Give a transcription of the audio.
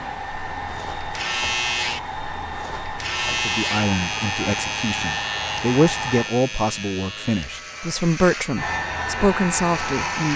of the island into execution. They wished to get all possible work finished. It was from Bertram, spoken softly and